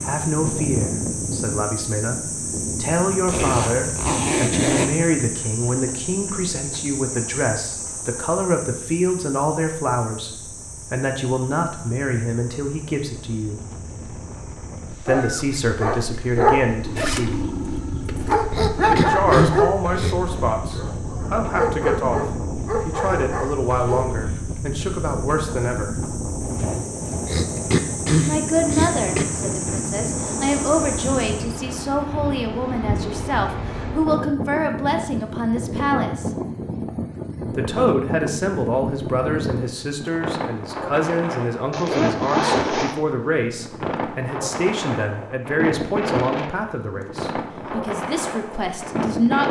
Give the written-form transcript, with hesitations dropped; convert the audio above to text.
"Have no fear," said Labismena. "Tell your father that you will marry the king when the king presents you with a dress the color of the fields and all their flowers, and that you will not marry him until he gives it to you." Then the sea serpent disappeared again into the sea. "It jars all my sore spots. I'll have to get off." He tried it a little while longer, and shook about worse than ever. "My good mother," said the princess, "I am overjoyed to see so holy a woman as yourself, who will confer a blessing upon this palace." The toad had assembled all his brothers and his sisters and his cousins and his uncles and his aunts before the race, and had stationed them at various points along the path of the race. "Because this request does not